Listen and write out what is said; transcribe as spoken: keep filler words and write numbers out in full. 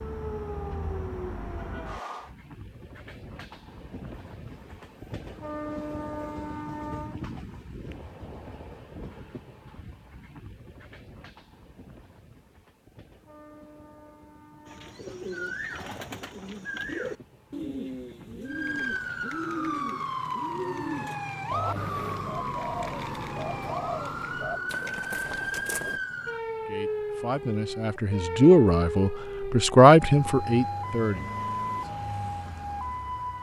Five minutes after his due arrival, prescribed him for eight thirty.